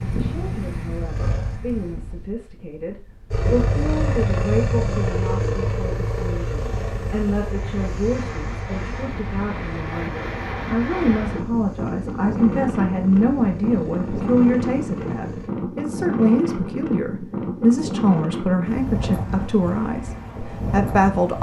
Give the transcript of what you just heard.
Children, however, being sophisticated, were filled with a grateful curiosity toward the stranger, and left the chill doorsteps and trooped about in the wonder. I really must apologize. I confess I had no idea what a peculiar taste it had. It certainly is peculiar. Mrs. Chalmers put her handkerchief up to her eyes. That baffled